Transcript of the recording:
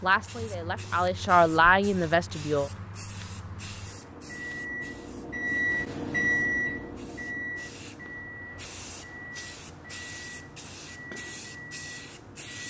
Lastly, they left Alisher lying in the vestibule.